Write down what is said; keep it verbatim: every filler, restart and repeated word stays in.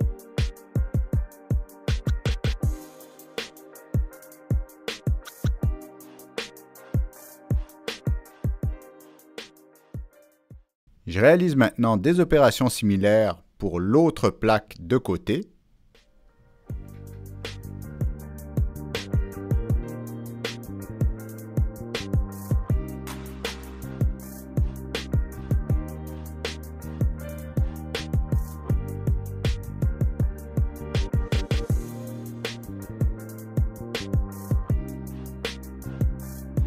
Je réalise maintenant des opérations similaires pour l'autre plaque de côté.